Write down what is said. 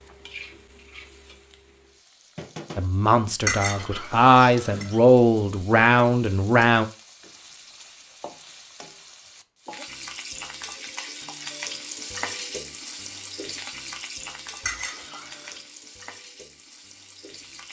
The monster dog with eyes that rolled round and round.